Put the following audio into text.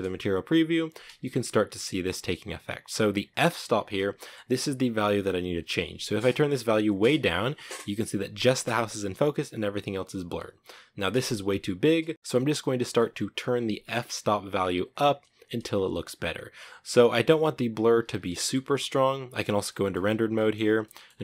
the material preview, you can start to see this taking effect. So the f-stop here, this is the value that I need to change. So if I turn this value way down, you can see that just the house is in focus and everything else is blurred. Now this is way too big, so I'm just going to start to turn the f-stop value up until it looks better. So I don't want the blur to be super strong. I can also go into rendered mode here and